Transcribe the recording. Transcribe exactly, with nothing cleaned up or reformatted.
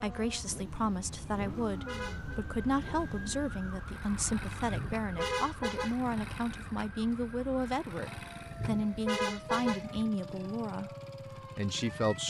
I graciously promised that I would, but could not help observing that the unsympathetic baronet offered it more on account of my being the widow of Edward than in being the refined and amiable Laura. And she felt